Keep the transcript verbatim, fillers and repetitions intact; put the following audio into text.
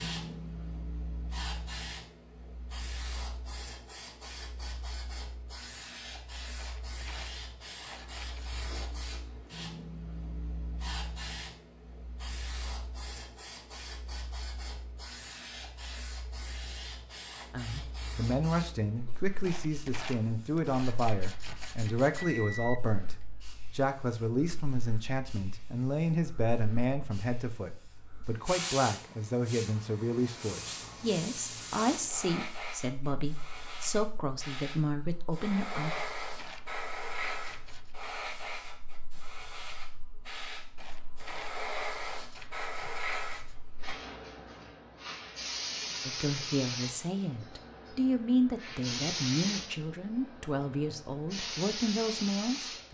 The men rushed in, quickly seized the skin and threw it on the fire, and directly it was all burnt. Jack was released from his enchantment and lay in his bed a man from head to foot, but quite black, as though he had been severely scorched. "Yes, I see," said Bobby, so crossly that Margaret opened her eyes. I could hear her say it. "Do you mean that they let mere children, twelve years old, work in those mills?"